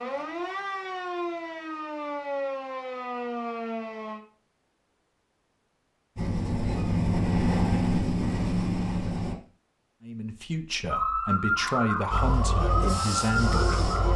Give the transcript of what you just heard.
In future and betray the hunter in his ambush.